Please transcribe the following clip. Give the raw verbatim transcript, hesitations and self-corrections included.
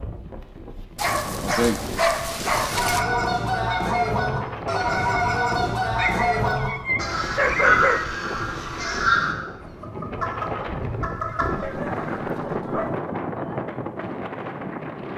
Good.